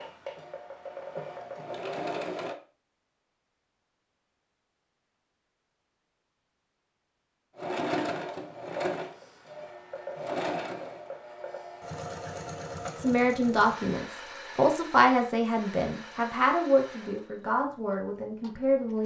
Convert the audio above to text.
Samaritan documents, falsified as they had been, have had a work to do for God's word within comparatively